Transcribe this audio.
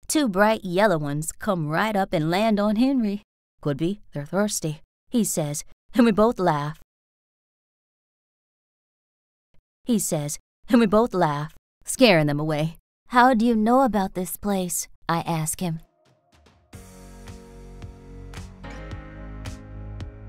2 bright yellow ones come right up and land on Henry. Could be they're thirsty, he says, and we both laugh. Scaring them away. How do you know about this place? I ask him.